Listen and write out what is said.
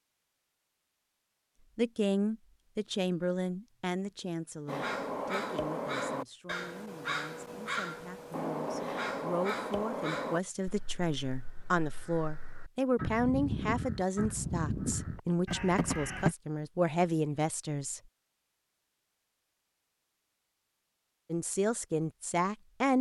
The king, the chamberlain, and the chancellor, taking with them some strong linen bags and some packed mules, rode forth in quest of the treasure. On the floor, they were pounding 6 stocks, in which Maxwell's customers were heavy investors. In sealskin sack and